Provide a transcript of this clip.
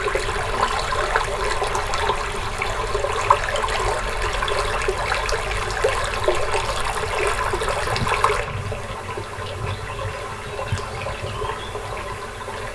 (no speech)